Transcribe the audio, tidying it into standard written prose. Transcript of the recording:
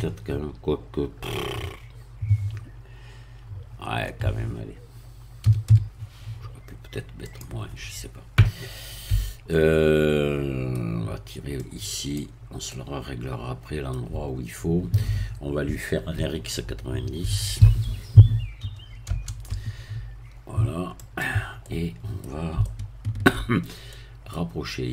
Peut-être que ouais, quand même, allez. J'aurais pu peut-être mettre moins, je sais pas. On va tirer ici, on se le réglera après l'endroit où il faut. On va lui faire un RX 90. Voilà. Et on va rapprocher